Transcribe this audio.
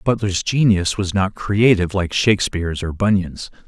Butler's genius was not creative like Shakespeare's or Bunyan's.